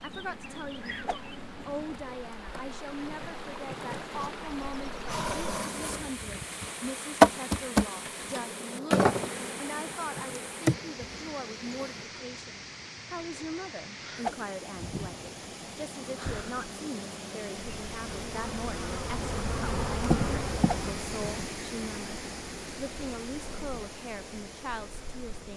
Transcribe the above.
I forgot to tell you before. Oh, Diana, I shall never forget that awful moment of 800. Mrs. Chester Ross just looked, and I thought I would sink through the floor with mortification. How is your mother? Inquired Anne politely, just as if she had not seen Mrs. Barry picking apples that morning with excellent company. Poor soul, she murmured, lifting a loose curl of hair from the child's tear-stained